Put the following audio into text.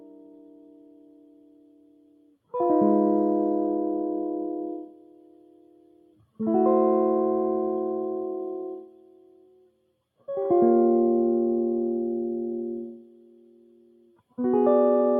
(no speech)